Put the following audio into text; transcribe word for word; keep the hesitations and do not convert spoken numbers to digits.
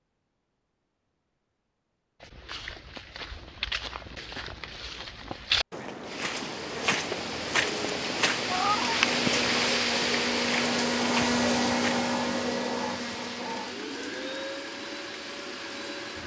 (no speech)